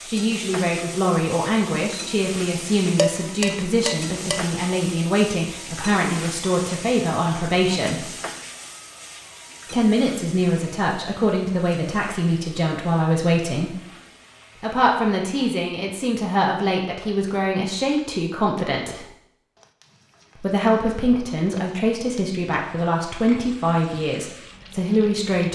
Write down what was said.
She usually rode with Laurie or Anguish, cheerfully assuming the subdued position befitting a lady-in-waiting, apparently restored to favour on probation. 10 minutes is near as a touch, according to the way the taxi meter jumped while I was waiting. Apart from the teasing, it seemed to her of late that he was growing a shade too confident. With the help of Pinkertons, I've traced his history back for the last 25 years. So Hilary strode